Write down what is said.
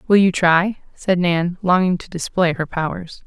"Will you try?" said Nan, longing to display her powers.